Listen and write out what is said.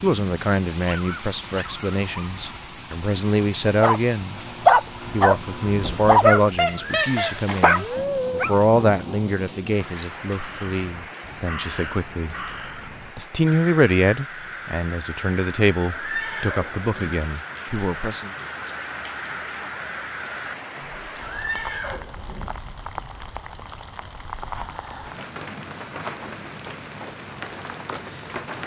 He wasn't the kind of man you'd press for explanations, and presently we set out again. He walked with me as far as my lodgings, refused to come in, but for all that lingered at the gate as if loath to leave. Then she said quickly, "Is tea nearly ready, Ed?" And as he turned to the table, he took up the book again. He wore present.